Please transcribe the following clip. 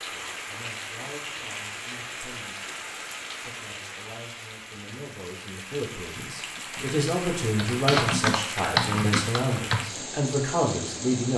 It is opportune to write of such tribes and their surroundings, and for causes leading